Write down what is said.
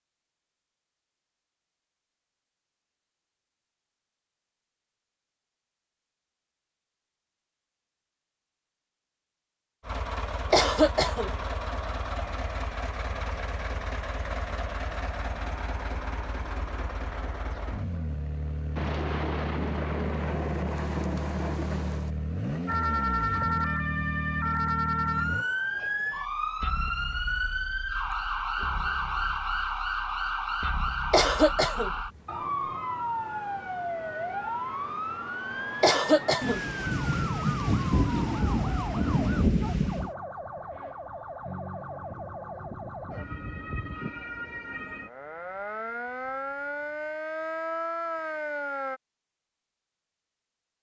(no speech)